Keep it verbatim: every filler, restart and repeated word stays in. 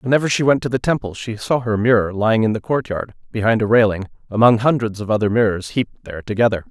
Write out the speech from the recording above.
Whenever she went to the temple, she saw her mirror lying in the courtyard, behind a railing, among hundreds of other mirrors heaped there together.